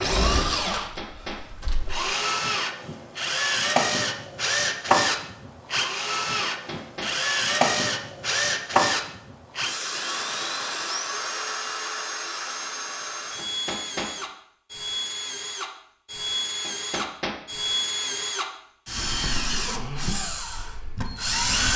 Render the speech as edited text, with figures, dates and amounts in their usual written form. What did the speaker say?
(no speech)